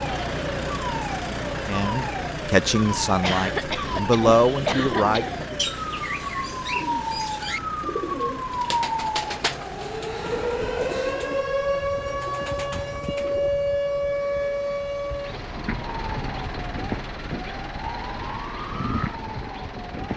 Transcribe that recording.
And catching the sunlight. And below and to the right.